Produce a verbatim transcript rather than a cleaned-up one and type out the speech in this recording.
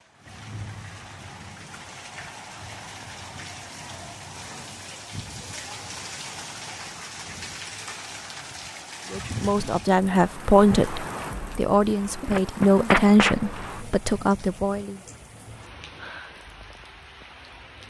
Which most of them have pointed. The audience paid no attention, but took up the boiling.